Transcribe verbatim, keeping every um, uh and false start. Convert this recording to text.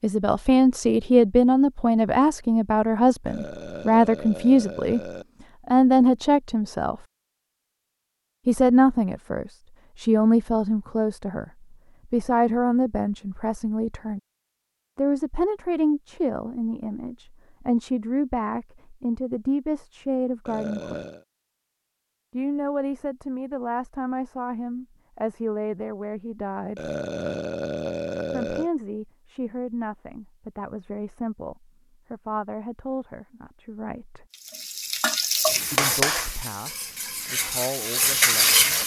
Isabel fancied he had been on the point of asking about her husband, rather confusedly, and then had checked himself. He said nothing at first. She only felt him close to her, beside her on the bench, and pressingly turned. There was a penetrating chill in the image, and she drew back into the deepest shade of garden court. Do you know what he said to me the last time I saw him, as he lay there where he died? From Pansy she heard nothing, but that was very simple. Her father had told her not to write. It invokes past, recall old recollections,